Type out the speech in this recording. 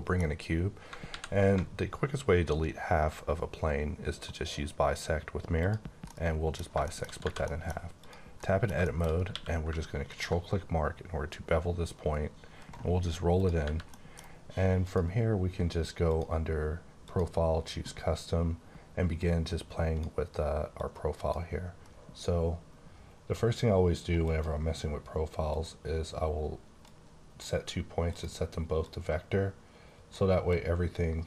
bring in a cube. And the quickest way to delete half of a plane is to just use bisect with mirror, and we'll just bisect, split that in half. Tap in edit mode, and we're just going to control click mark in order to bevel this point, and we'll just roll it in. And from here we can just go under profile, choose custom, and begin just playing with our profile here. So the first thing I always do whenever I'm messing with profiles is I will set 2 points and set them both to vector, so that way everything